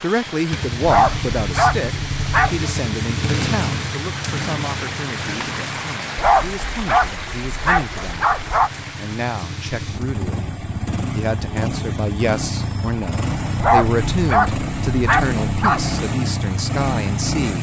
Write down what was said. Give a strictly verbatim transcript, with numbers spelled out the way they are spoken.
Directly he could walk without a stick, he descended into the town to look for some opportunity to get honey. He was coming to them, he was coming to them, and now, checked brutally, he had to answer by yes or no. They were attuned to the eternal peace of eastern sky and sea.